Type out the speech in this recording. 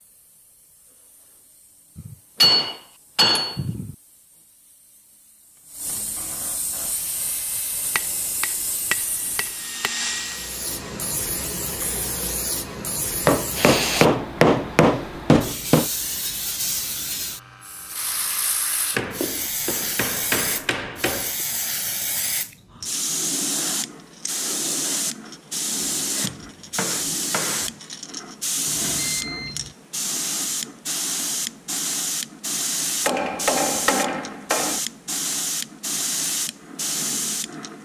(no speech)